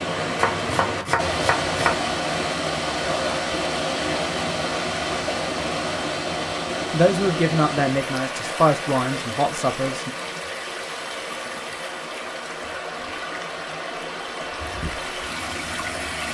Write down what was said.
Those who have given up their midnights to spiced wines and hot suppers